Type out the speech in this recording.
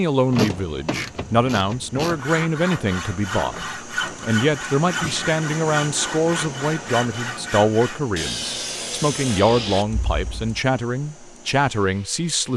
A lonely village, not an ounce nor a grain of anything could be bought, and yet there might be standing around scores of white-garmented, stalwart Koreans, smoking yard-long pipes and chattering ceaselessly.